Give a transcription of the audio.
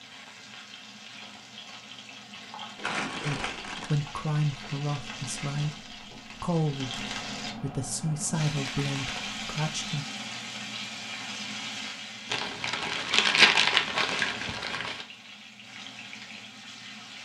When crime wrath is right, cold with a suicidal blade clutched him.